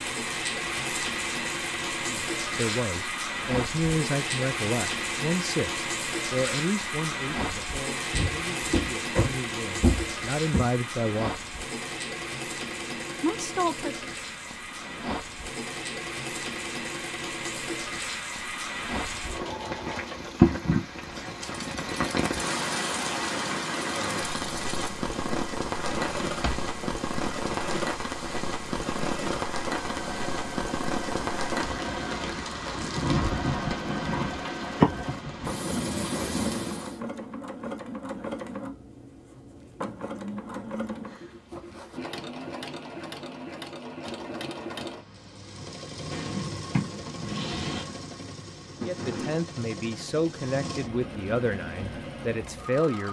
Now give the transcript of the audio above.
There was, as near as I can recollect, 1/6, or at least 1/8 of the whole not imbibed by water. My stall Yet the 10th may be so connected with the other 9 that its failure